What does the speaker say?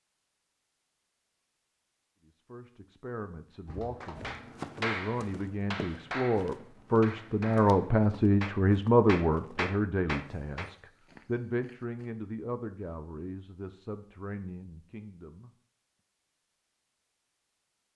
His first experiments in walking. Later on, he began to explore first the narrow passage where his mother worked at her daily task, then venturing into the other galleries of this subterranean kingdom.